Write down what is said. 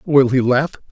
Will he laugh?